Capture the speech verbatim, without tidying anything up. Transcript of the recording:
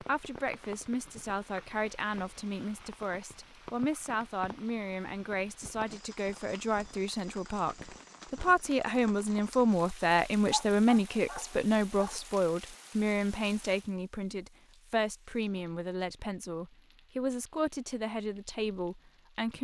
After breakfast, Mister Southard carried Anne off to meet Mister Forrest, while Miss Southard, Miriam and Grace decided to go for a drive through Central Park. The party at home was an informal affair in which there were many cooks but no broth spoiled. Miriam painstakingly printed First Premium with a lead pencil. He was escorted to the head of the table and